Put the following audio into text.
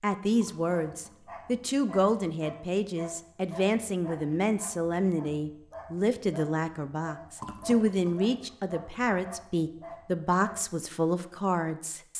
At these words, the two golden-haired pages, advancing with immense solemnity, lifted the lacquer box to within reach of the parrot's beak. The box was full of cards.